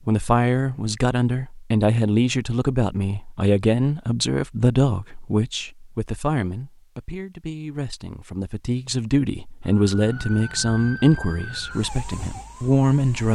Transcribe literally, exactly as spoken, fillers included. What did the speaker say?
When the fire was got under, and I had leisure to look about me, I again observed the dog, which, with the fireman, appeared to be resting from the fatigues of duty, and was led to make some inquiries respecting him. Warm and dry.